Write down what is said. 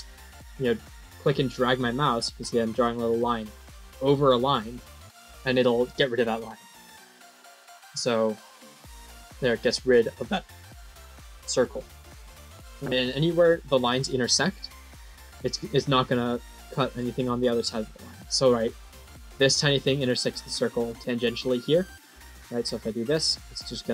you know, click and drag my mouse, you can see I'm drawing a little line over a line, and it'll get rid of that line. So there, it gets rid of that circle. And anywhere the lines intersect, it's not gonna cut anything on the other side of the line. So right, this tiny thing intersects the circle tangentially here, right? So if I do this, it's just gonna